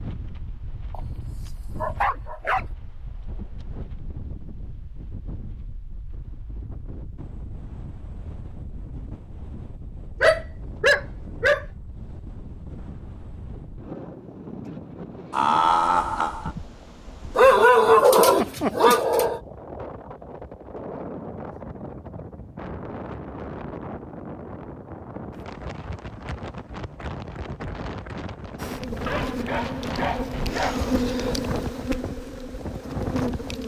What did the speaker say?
(no speech)